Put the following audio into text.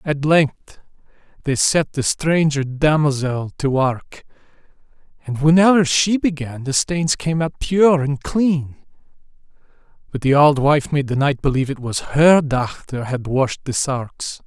At length they set the stranger damosel to work, and whenever she began, the stains came out pure and clean. But the old wife made the knight believe it was her daughter had washed the sarks.